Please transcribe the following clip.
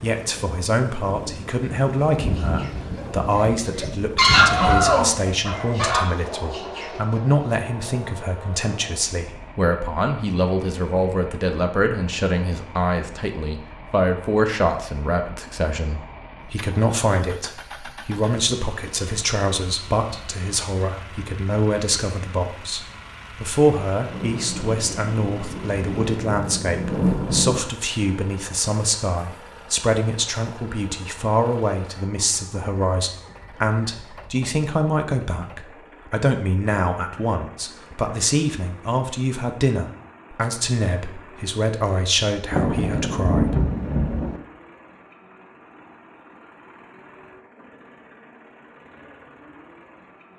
Yet, for his own part, he couldn't help liking her. The eyes that had looked into his at the station haunted him a little, and would not let him think of her contemptuously. Whereupon, he leveled his revolver at the dead leopard and, shutting his eyes tightly, fired 4 shots in rapid succession. He could not find it. He rummaged the pockets of his trousers, but, to his horror, he could nowhere discover the box. Before her, east, west and north, lay the wooded landscape, soft of hue beneath the summer sky, spreading its tranquil beauty far away to the mists of the horizon. And, do you think I might go back? I don't mean now at once, but this evening, after you've had dinner. As to Neb, his red eyes showed how he had cried.